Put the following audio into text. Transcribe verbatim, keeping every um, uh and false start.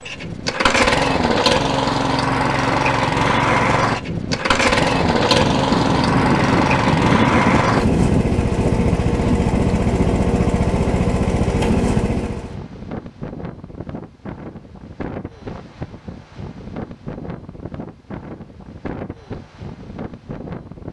(no speech)